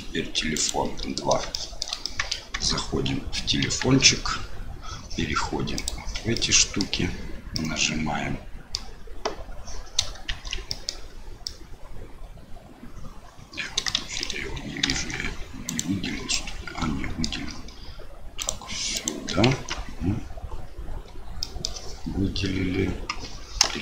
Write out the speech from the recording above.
Теперь телефон 2. Заходим в телефончик, переходим в эти штуки, нажимаем. Я его не вижу, я не выделил, что ли? А, не выделил. Так, сюда. Выделили.